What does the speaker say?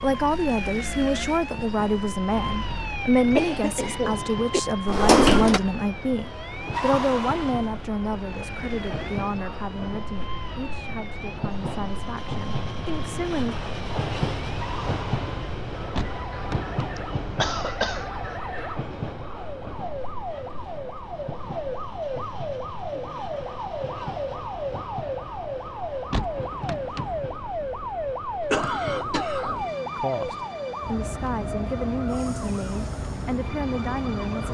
Like all the others, he was sure that the rider was a man, and made many guesses as to which of the lights of London it might be. But although one man after another was credited with the honor of having written it, each had to decline his satisfaction. I think soon. In the skies and give a new name to the maid, and appear in the dining room as